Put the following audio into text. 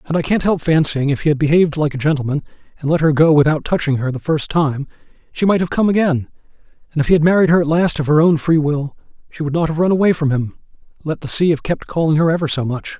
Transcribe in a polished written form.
and I can't help fancying if he had behaved like a gentleman and let her go without touching her the first time, she might have come again, and if he had married her at last of her own free will, she would not have run away from him, let the sea have kept calling her ever so much.